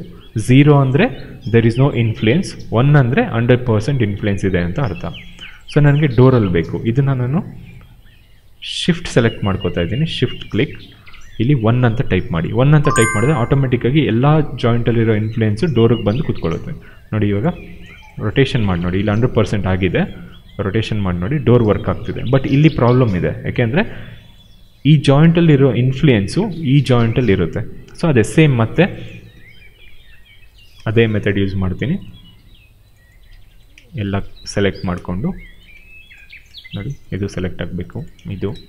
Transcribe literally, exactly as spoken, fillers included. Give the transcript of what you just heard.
Zero ಅಂದರೆ there is no influence, one ಅಂದರೆ hundred percent influence ಇದೆ ಅಂತ ಅರ್ಥ. ಸೊ ನನಗೆ ಡೋರಲ್ಲಿ ಬೇಕು, ಇದನ್ನು ನಾನು ಶಿಫ್ಟ್ ಸೆಲೆಕ್ಟ್ ಮಾಡ್ಕೋತಾ ಇದ್ದೀನಿ, ಶಿಫ್ಟ್ ಕ್ಲಿಕ್, ಇಲ್ಲಿ ಒನ್ ಅಂತ ಟೈಪ್ ಮಾಡಿ. ಒನ್ ಅಂತ ಟೈಪ್ ಮಾಡಿದ್ರೆ ಆಟೋಮೆಟಿಕ್ಕಾಗಿ ಎಲ್ಲ ಜಾಯಿಂಟಲ್ಲಿರೋ ಇನ್ಫ್ಲುಯೆನ್ಸು ಡೋರಿಗೆ ಬಂದು ಕೂತ್ಕೊಳ್ಳುತ್ತೆ ನೋಡಿ. ಇವಾಗ ರೊಟೇಷನ್ ಮಾಡಿ ನೋಡಿ, ಇಲ್ಲಿ ಹಂಡ್ರೆಡ್ ಪರ್ಸೆಂಟ್ ಆಗಿದೆ, ರೊಟೇಷನ್ ಮಾಡಿ ನೋಡಿ, ಡೋರ್ ವರ್ಕ್ ಆಗ್ತಿದೆ. ಬಟ್ ಇಲ್ಲಿ ಪ್ರಾಬ್ಲಮ್ ಇದೆ, ಯಾಕೆಂದರೆ ಈ ಜಾಯಿಂಟಲ್ಲಿರೋ ಇನ್ಫ್ಲುಯೆನ್ಸು ಈ ಜಾಯಿಂಟಲ್ಲಿ ಇರುತ್ತೆ. ಸೊ ಅದೇ ಸೇಮ್ ಮತ್ತೆ ಅದೇ ಮೆಥಡ್ ಯೂಸ್ ಮಾಡ್ತೀನಿ. ಎಲ್ಲ ಸೆಲೆಕ್ಟ್ ಮಾಡಿಕೊಂಡು ನೋಡಿ, ಇದು ಸೆಲೆಕ್ಟ್ ಆಗಬೇಕು, ಇದು